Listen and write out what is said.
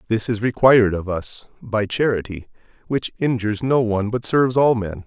This is required of us by charity, which injures no one but serves all men.